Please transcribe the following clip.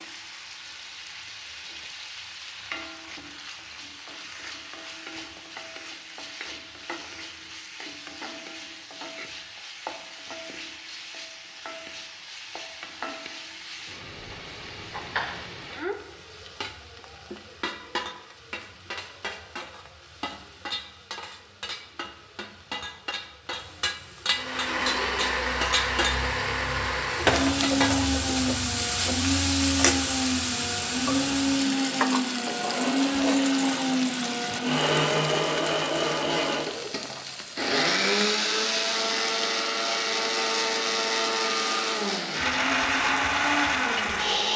(no speech)